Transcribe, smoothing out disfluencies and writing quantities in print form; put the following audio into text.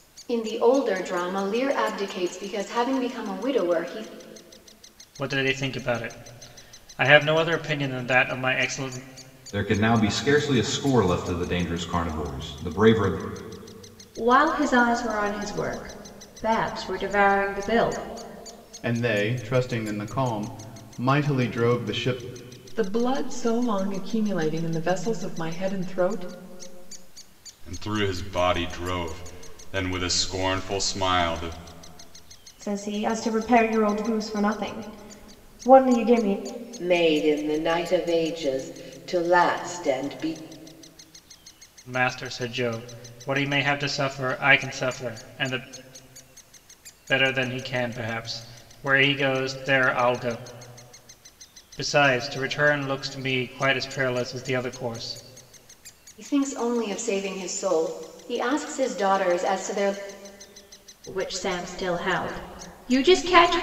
In the older drama, Lear abdicates because, having become a widower, he... What did they think about it? I have no other opinion than that of my excellent... There could now be scarcely a score left of the dangerous carnivores. The braver... While his eyes were on his work, Babs were devouring the bill. And they, trusting in the calm, mightily drove the ship... The blood so long accumulating in the vessels of my head and throat... And through his body drove, then with a scornful smile the... Says he, as to repair your old goose for nothing. What will you give me? Made in the night of ages, to last and be... Master, said Joe, what he may have to suffer, I can suffer, and the... better than he can, perhaps. Where he goes, there I'll go. Besides, to return looks to me quite as perilous as the other course. He thinks only of saving his soul. He asks his daughters as to their... Which Sam still held. You just catch